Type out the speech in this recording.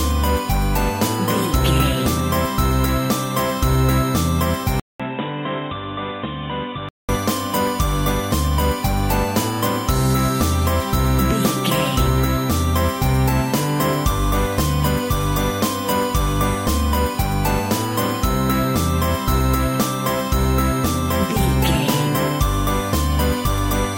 (no speech)